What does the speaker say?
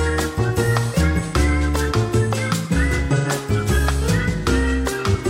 (no speech)